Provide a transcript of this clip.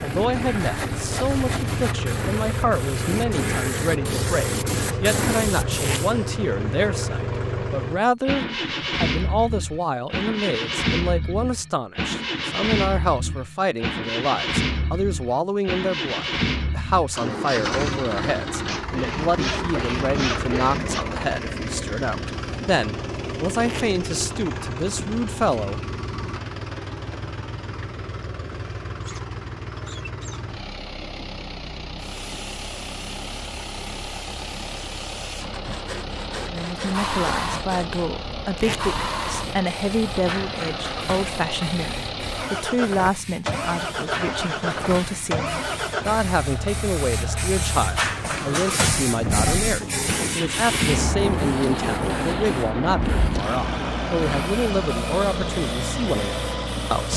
Although I had met with so much affliction, and my heart was many times ready to break, yet could I not shed one tear in their sight, but rather had been all this while in the midst, and like one astonished. Some in our house were fighting for their lives, others wallowing in their blood, the house on fire over our heads, and the bloody heathen ready to knock us on the head if we stirred out. Then was I fain to stoop to this rude fellow, monopolized by a door, a big bookcase, and a heavy bevel-edged old-fashioned mirror, the two last mentioned articles reaching from floor to ceiling. God having taken away this dear child, I went to see my daughter Mary. It was at this same Indian town, the wigwam not very far off, though we had little liberty or opportunity to see one another.